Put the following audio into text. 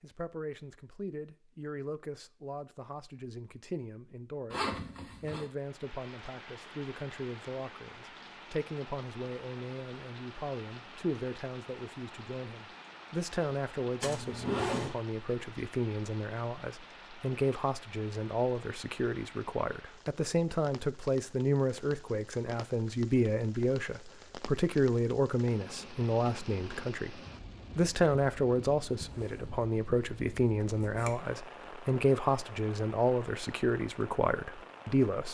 His preparations completed, Eurylochus lodged the hostages in Cutinium, in Doris, and advanced upon Naupactus through the country of the Locrians, taking upon his way Orneum and Eupolium, two of their towns that refused to join him. This town afterwards also surrendered upon the approach of the Athenians and their allies, and gave hostages and all other securities required. At the same time took place the numerous earthquakes in Athens, Euboea, and Boeotia, particularly at Orchomenus, in the last named country. This town afterwards also submitted upon the approach of the Athenians and their allies, and gave hostages and all other securities required. Delos,